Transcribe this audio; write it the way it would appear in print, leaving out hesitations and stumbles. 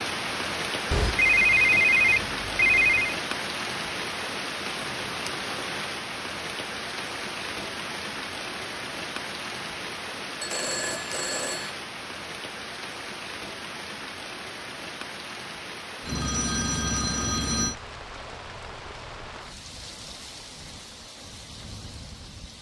(no speech)